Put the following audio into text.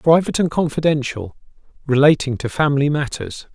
private and confidential, relating to family matters.